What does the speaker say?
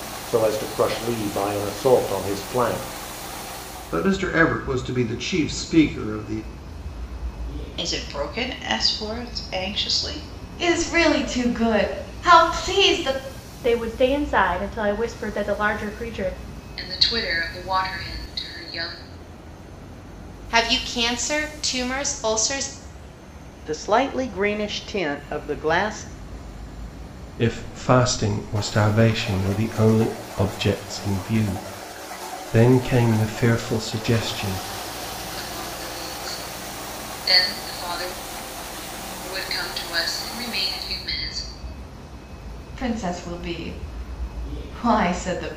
so as to crush Lee by an assault on his flank. But Mr. Everett was to be the chief speaker of the... Is it broken? asked Florence anxiously. It is really too good. How pleased the... They would stay inside until I whispered that the larger creature... And the twitter of the water hen to her young. Have you cancer, tumors, ulcers? The slightly greenish tint of the glass. If fasting or starvation were the only objects in view, then came the fearful suggestion. Then the father would come to us and remain a few minutes. Princess will be... Why, said the